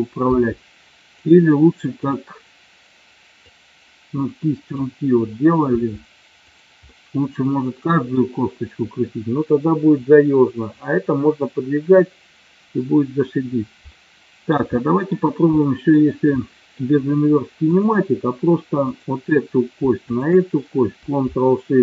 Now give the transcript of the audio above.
управлять. Или лучше как кисть руки вот делали. Лучше может каждую косточку крутить, но тогда будет заезно. А это можно подвигать и будет зашибить. Так, а давайте попробуем еще, если без инверстки не матик, а просто вот эту кость на эту кость, Ctrl-Shift.